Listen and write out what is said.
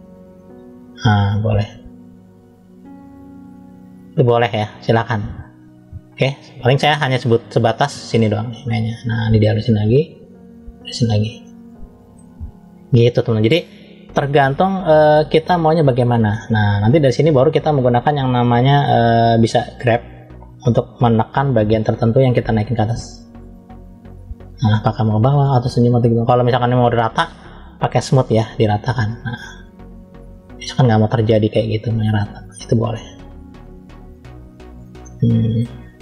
Boleh. Itu boleh ya, silakan. Oke, paling saya hanya sebut sebatas sini doang ininya. Nah, ini dihalusin lagi, gitu teman. Jadi tergantung kita maunya bagaimana. Nah, nanti dari sini baru kita menggunakan yang namanya bisa grab untuk menekan bagian tertentu yang kita naikin ke atas. Nah, apakah mau bawah atau senyum atau gimana? Kalau misalkan mau dirata, pakai smooth ya, diratakan. Nah, misalkan nggak mau terjadi kayak gitu, merata, itu boleh.